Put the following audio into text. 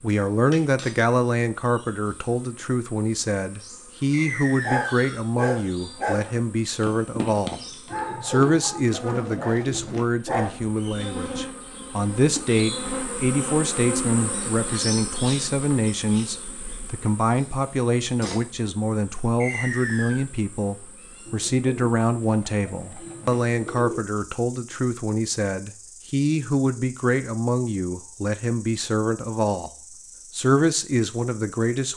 We are learning that the Galilean carpenter told the truth when he said, "He who would be great among you, let him be servant of all." Service is one of the greatest words in human language. On this date, 84 statesmen representing 27 nations, the combined population of which is more than 1,200 million people, were seated around one table. The Galilean carpenter told the truth when he said, "He who would be great among you, let him be servant of all." Service is one of the greatest